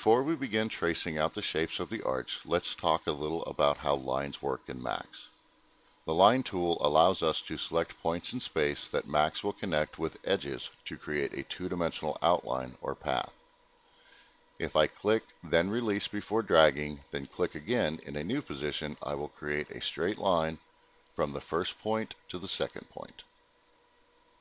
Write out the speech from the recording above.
Before we begin tracing out the shapes of the arch, let's talk a little about how lines work in Max. The Line tool allows us to select points in space that Max will connect with edges to create a two-dimensional outline or path. If I click, then release before dragging, then click again in a new position, I will create a straight line from the first point to the second point.